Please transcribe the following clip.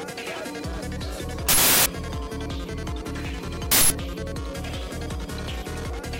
(no speech)